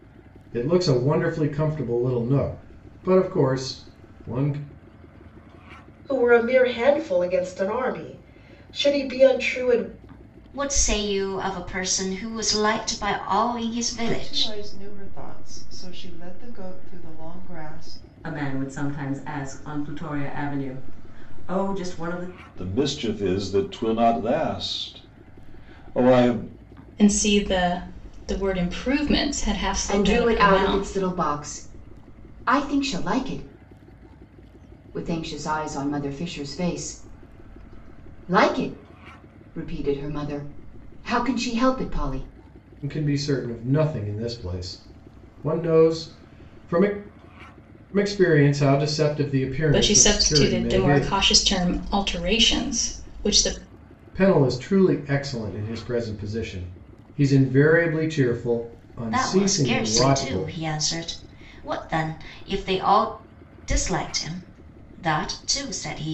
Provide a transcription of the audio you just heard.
It looks a wonderfully comfortable little nook, but of course, one who were a mere handful against an army. Should he be untrue and... What say you of a person who was liked by all in his village? Two Eyes knew her thoughts, so she led the goat through the long grass. A man would sometimes ask on Plutoria Avenue, "Oh, just one of the..." The mischief is that 'twill not last. Oh, And see, the word improvements had half slowed down. And drew it out of its little box. "I think she'll like it." With anxious eyes on Mother Fisher's face. "Like it?" repeated her mother. "How can she help it, Polly?" One can be certain of nothing in this place. One knows from experience how deceptive the appearance. But she substituted the more cautious term alterations, which the... Pennell is truly excellent in his present position. He's invariably cheerful, unceasingly watchful. That was scarcely too, he answered. What then, if they all disliked him? That too, said he.